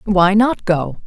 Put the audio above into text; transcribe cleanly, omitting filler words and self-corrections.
Why not go?